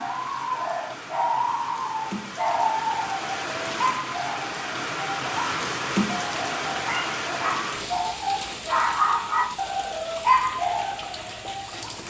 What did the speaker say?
(no speech)